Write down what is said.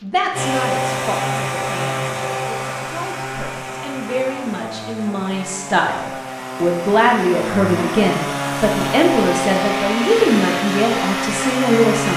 That's not its fault. It's quite perfect and very much in my style. Would gladly have heard it again, but the Emperor said that the living nightingale ought to sing a little something.